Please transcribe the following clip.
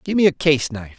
Give me a case knife.